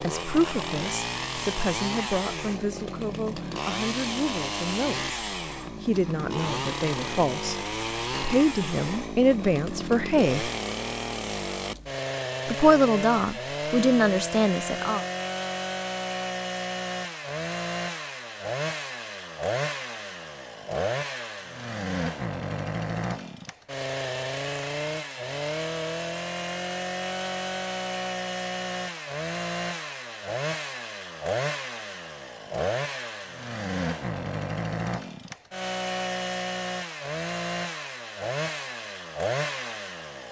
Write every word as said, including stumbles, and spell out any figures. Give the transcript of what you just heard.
As proof of this, the peasant had brought from Visloúkhovo a hundred rubles in notes (he did not know that they were false), paid to him in advance for hay. The poor little dog, who didn't understand this at all,